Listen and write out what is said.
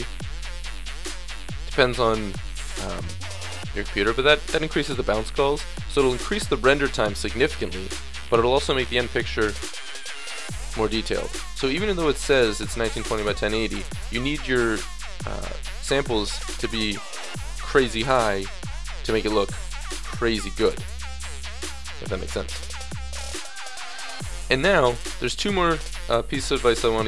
Depends on your computer, but that increases the bounce calls, so it'll increase the render time significantly, but it'll also make the end picture more detailed. So even though it says it's 1920 by 1080, you need your samples to be crazy high to make it look crazy good, if that makes sense. And now there's two more pieces of advice I want to